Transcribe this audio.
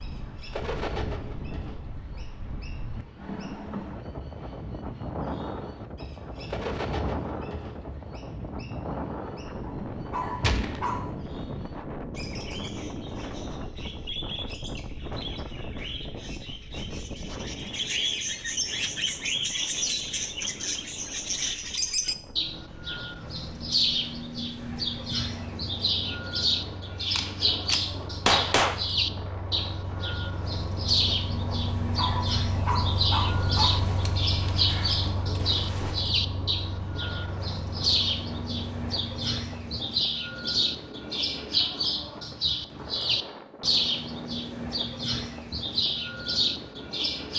(no speech)